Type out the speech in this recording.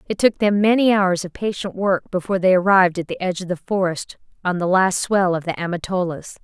It took them many hours of patient work before they arrived at the edge of the forest on the last swell of the Amatolas.